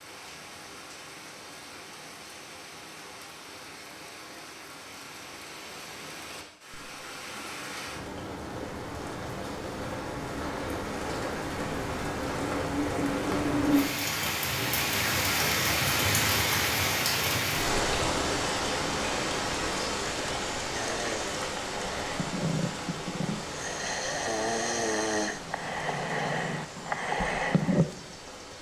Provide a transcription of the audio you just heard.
(no speech)